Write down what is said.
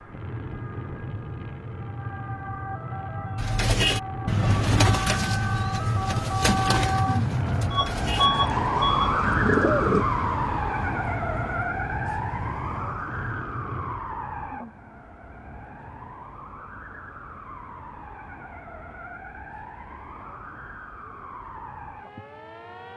(no speech)